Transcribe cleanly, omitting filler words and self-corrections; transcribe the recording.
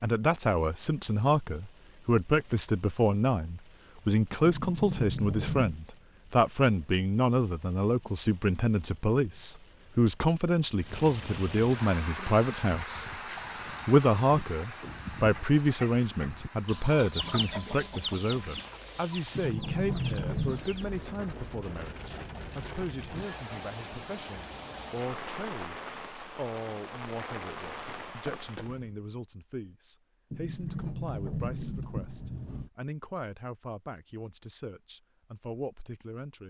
and at that hour Simpson Harker, who had breakfasted before 9, was in close consultation with his friend, that friend being none other than the local superintendent of police, who was confidentially closeted with the old man in his private house. Whither Harker, by previous arrangement, had repaired as soon as his breakfast was over. As you say, he came here for a good many times before the marriage. I suppose you'd hear something about his profession, or trade, or whatever it was. Objection to earning the resultant fees, hastened to comply with Bryce's request, and inquired how far back he wanted to search, and for what particular entry.